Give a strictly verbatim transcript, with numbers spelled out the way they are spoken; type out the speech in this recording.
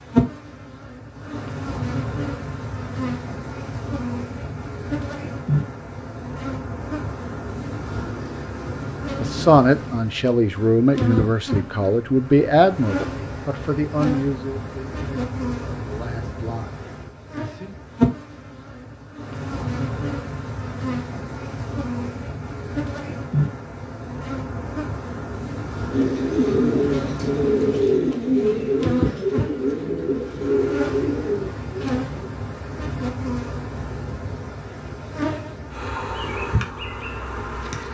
A sonnet on Shelley's room at University College would be admirable, but for the unusual treatment of the last line.